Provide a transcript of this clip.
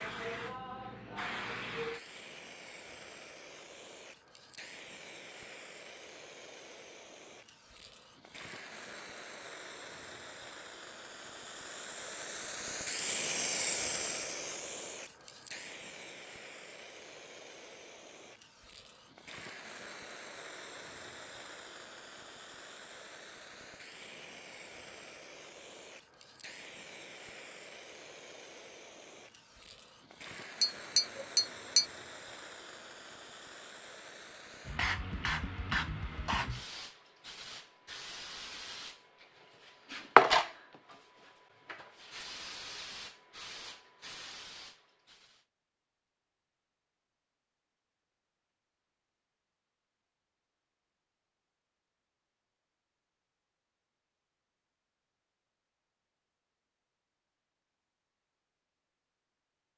(no speech)